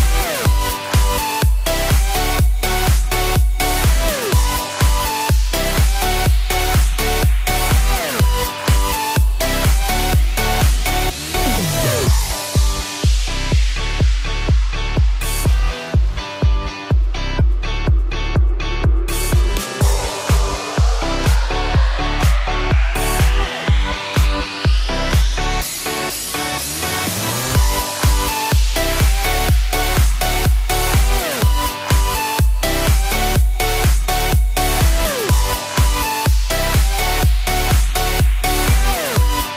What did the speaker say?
(no speech)